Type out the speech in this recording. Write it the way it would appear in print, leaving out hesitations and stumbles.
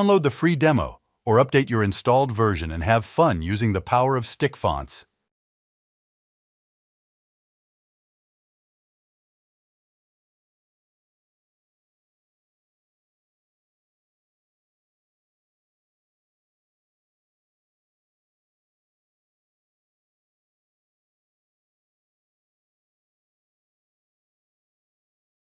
Download the free demo or update your installed version and have fun using the power of stick fonts.